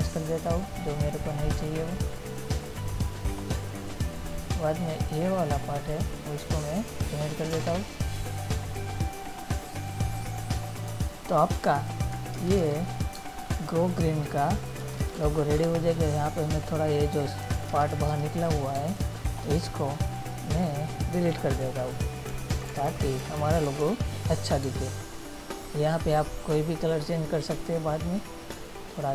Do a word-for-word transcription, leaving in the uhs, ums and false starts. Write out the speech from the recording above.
कर देता हूँ जो मेरे को नहीं चाहिए वो। बाद में ये वाला पार्ट है उसको मैं ऐड कर देता हूँ। तो आपका ये गो ग्रीन का लोगो रेडी हो जाएगा। यहाँ पे मैं थोड़ा ये जो पार्ट बाहर निकला हुआ है इसको मैं डिलीट कर देता हूँ ताकि हमारा लोगो अच्छा दिखे। यहाँ पे आप कोई भी कलर चेंज कर सकते हैं बाद में।